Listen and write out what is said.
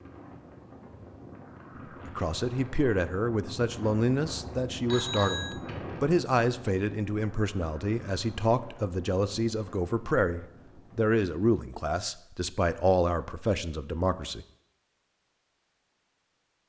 Across it, he peered at her with such loneliness that she was startled. But his eyes faded into impersonality as he talked of the jealousies of Gopher Prairie. There is a ruling class, despite all our professions of democracy.